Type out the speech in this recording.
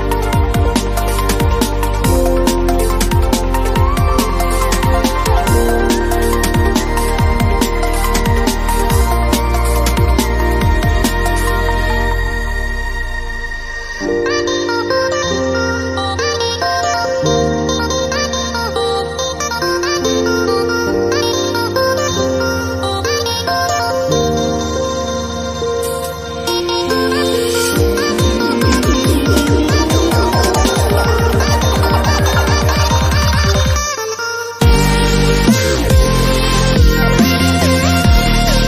(no speech)